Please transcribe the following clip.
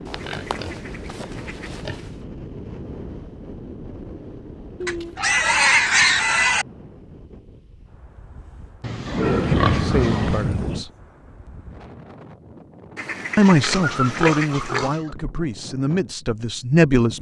I myself am floating with wild caprice in the midst of this nebulous